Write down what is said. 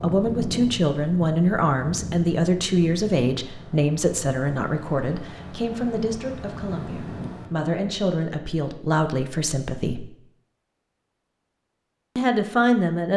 A woman with 2 children, one in her arms and the other 2 years of age, names etc. not recorded, came from the District of Columbia. Mother and children appealed loudly for sympathy. I had to find them at